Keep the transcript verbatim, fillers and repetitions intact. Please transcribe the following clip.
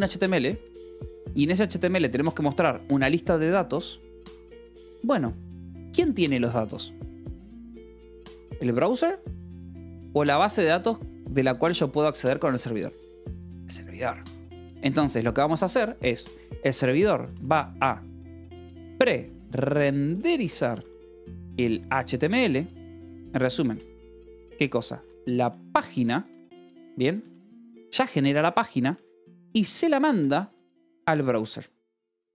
H T M L y en ese H T M L tenemos que mostrar una lista de datos, bueno, ¿quién tiene los datos? ¿El browser o la base de datos de la cual yo puedo acceder con el servidor? El servidor. Entonces lo que vamos a hacer es, el servidor va a pre-renderizar el H T M L. En resumen, ¿qué cosa? La página, bien, ya genera la página y se la manda al browser.